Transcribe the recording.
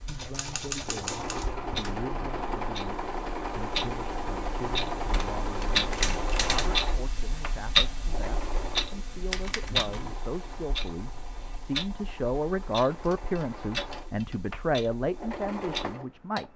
Evangelicals believed the killing of Robert or killing a Catholic to death, concealed as it was so skilfully, seemed to show a regard for appearances and to betray a latent ambition which might